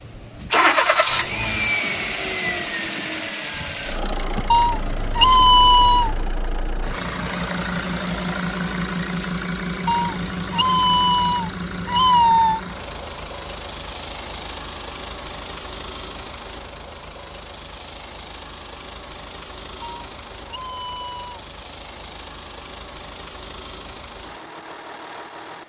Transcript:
(no speech)